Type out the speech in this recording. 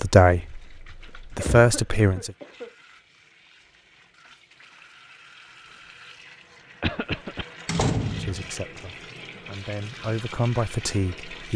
The day, the first appearance of... Choose acceptor, and then, overcome by fatigue,